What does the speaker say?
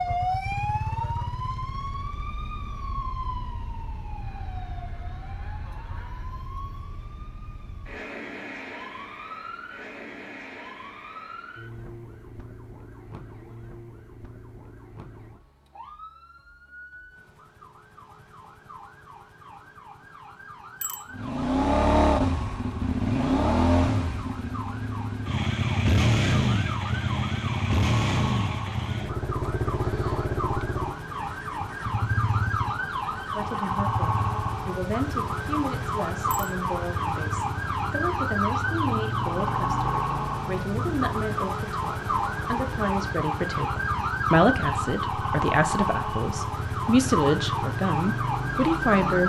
Then take a few minutes less than in boiled base. Fill it with a nicely made boiled custard, grate a little nutmeg over the top, and the pie is ready for table. Malic acid, or the acid of apples, mucilage, or gum, woody fiber,